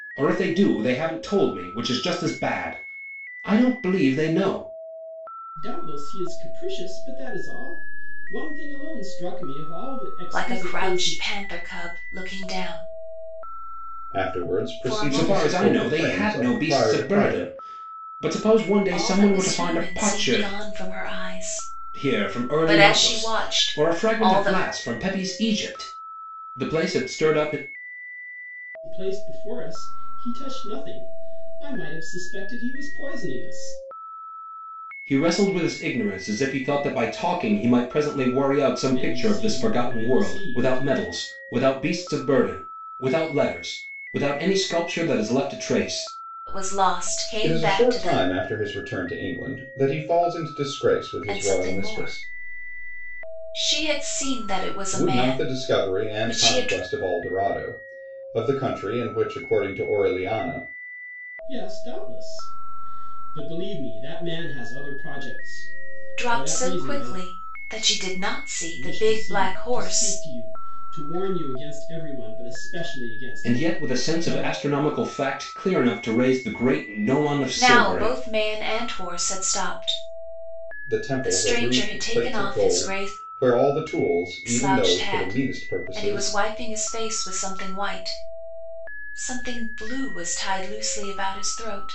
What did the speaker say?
Or if they do, they haven't told me, which is just as bad. I don't believe they know." "Doubtless he is capricious, but that is all. One thing alone struck me of all the exquisite... Like a crouched panther cub looking down. Afterwards, proceed. So far as I know, they have no beasts of burden. But suppose one day someone were to find a potsherd from her eyes. Here, from early Knossos, or a fragment of glass from Pepi's Egypt. The place had stirred up... He placed before us, he touched nothing. I might have suspected he was poisoning us. He wrestled with his ignorance as if he thought that by talking he might presently worry out some picture of this forgotten world, without metals, without beasts of burden, without letters, without any sculpture that has left a trace. Was lost, came back to them. It is a short time after his return to England that he falls into disgrace with his royal mistress. She had seen that it was a man. Would not the discovery and conquest of El Dorado, of the country in which, according to Aureliana... Yes, doubtless. But believe me, that man has other projects. Dropped so quickly that she did not see the big black horse. To speak to you, to warn you against everyone, but especially against... And yet with a sense of astronomical fact clear enough to raise the great gnomon of silver... Now both man and horse had stopped. The stranger had taken off his grey... where all the tools, even those for the meanest purposes... And he was wiping his face with something white. Something blue was tied loosely about his throat.